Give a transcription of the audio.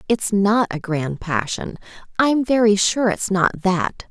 It's not a grand passion. I'm very sure it's not that.